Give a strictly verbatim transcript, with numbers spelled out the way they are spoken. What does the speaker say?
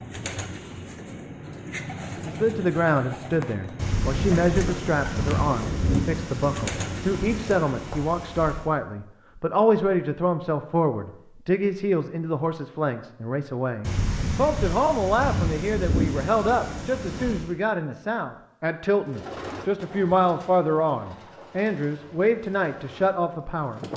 She slid to the ground and stood there, while she measured the straps with her arm and fixed the buckle. Through each settlement he walked Star quietly, but always ready to throw himself forward, dig his heels into the horse's flanks, and race away. Folks at home will laugh when they hear that we were held up just as soon as we got in the south. At Tilton, just a few miles farther on, Andrews waved tonight to shut off the power.